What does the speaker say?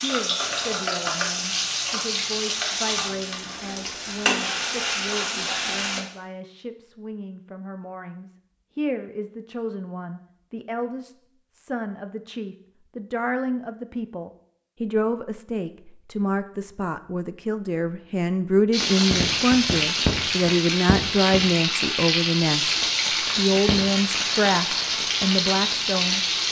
"Here," said the old man, his voice vibrating as when a sick rope is strained by a ship swinging from her moorings. "Here is the chosen one, the eldest son of the chief, the darling of the people." He drove a stake to mark the spot where the killdeer hen brooded in the cornfield, so that he would not drive Nancy over the nest. The old man scratched, and the black stone